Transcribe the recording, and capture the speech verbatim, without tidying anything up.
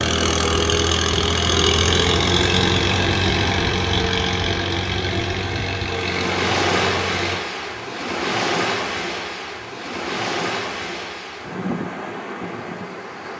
(no speech)